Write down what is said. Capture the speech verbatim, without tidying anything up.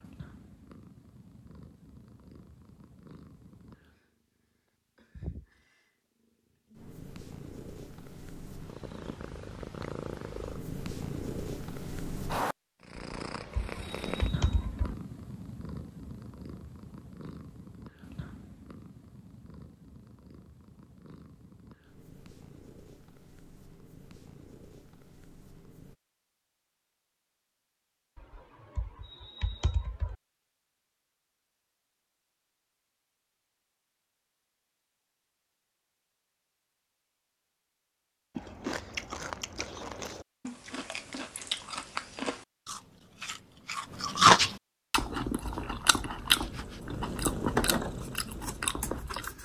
(no speech)